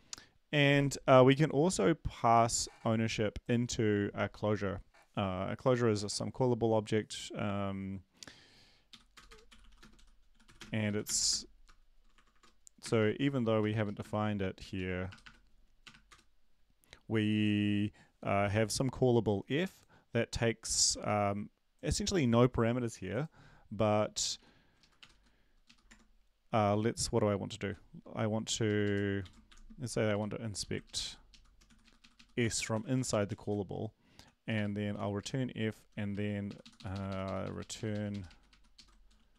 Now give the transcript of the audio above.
And we can also pass ownership into a closure. A closure is some callable object, and it's, so even though we haven't defined it here, we have some callable if that takes essentially no parameters here, but what do I want to do? Let's say I want to inspect S from inside the callable, and then I'll return F, and then return